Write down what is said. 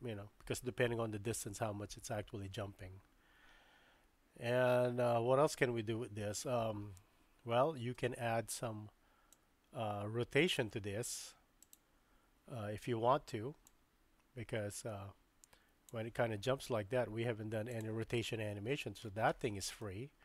because depending on the distance, how much it's actually jumping. And what else can we do with this? Well, you can add some rotation to this if you want to, because when it kind of jumps like that, we haven't done any rotation animation, so that thing is free.